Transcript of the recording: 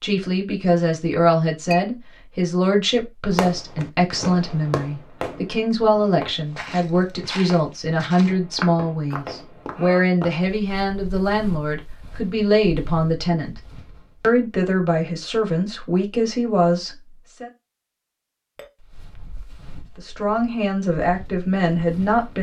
chiefly because, as the Earl had said, his lordship possessed an excellent memory. The Kingswell election had worked its results in 100 small ways, wherein the heavy hand of the landlord could be laid upon the tenant. Hurried thither by his servants, weak as he was, the strong hands of active men had not been